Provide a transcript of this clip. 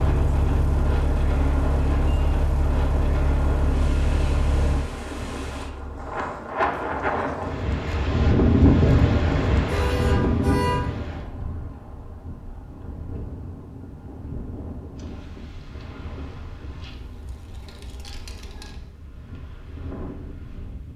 (no speech)